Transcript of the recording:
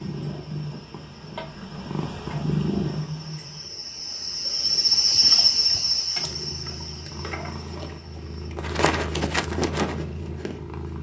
(no speech)